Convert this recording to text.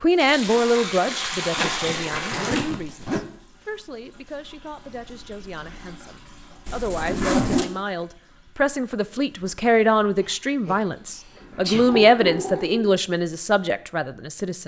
Queen Anne bore a little grudge to the Duchess Josiana for 2 reasons. Firstly, because she thought the Duchess Josiana handsome. Otherwise relatively mild, pressing for the fleet was carried on with extreme violence, a gloomy evidence that the Englishman is a subject rather than a citizen.